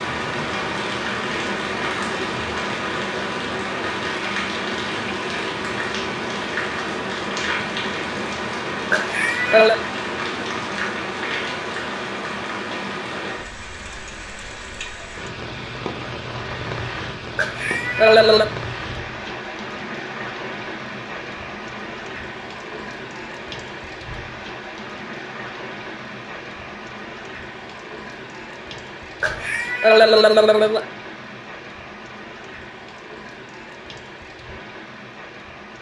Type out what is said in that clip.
(no speech)